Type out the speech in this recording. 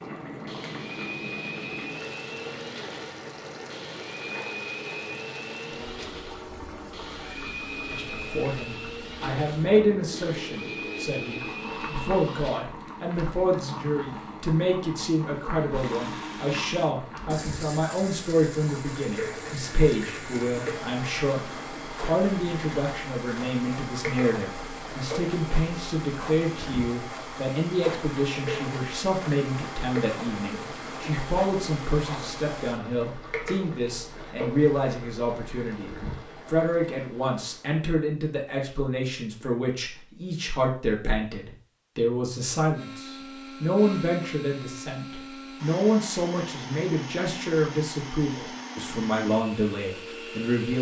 For him, I have made an assertion, said he, before God and before this jury, to make it seem a credible one. I shall have to tell my own story from the beginning. Miss Page, who will, I am sure, pardon the introduction of her name into this narrative, has taken pains to declare to you that in the expedition she herself made into town that evening, she followed some persons a step downhill. Seeing this, and realizing his opportunity, Frederick at once entered into the explanations for which each heart there panted. There was a silence. No one ventured a dissent. No one so much as made a gesture of disapproval. It was for my long delay in revealing